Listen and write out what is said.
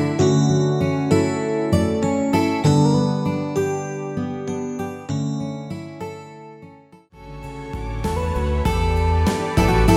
(no speech)